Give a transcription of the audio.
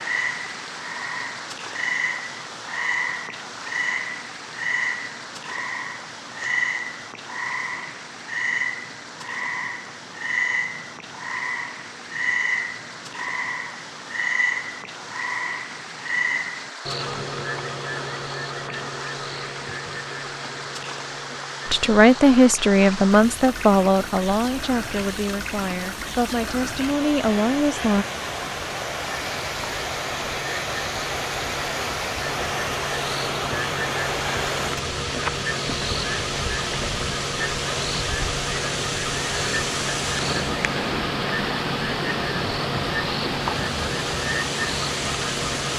To write the history of the months that followed, a long chapter would be required, but my testimony along this line